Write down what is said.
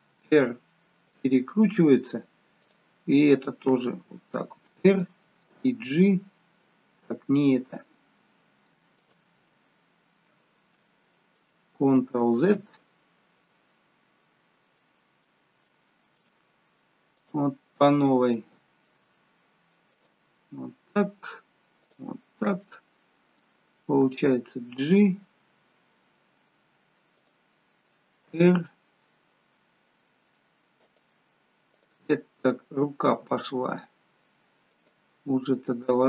R перекручивается. И это тоже вот так вот. R и G. Так, не это. Ctrl-Z. Вот по новой. Вот так. Вот так. Получается G. R. Это рука пошла. Уже тогда